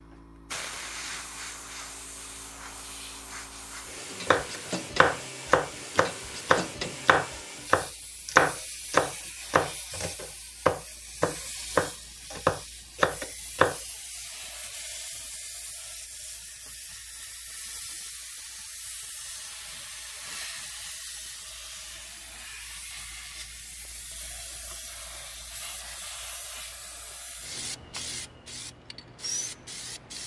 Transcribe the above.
(no speech)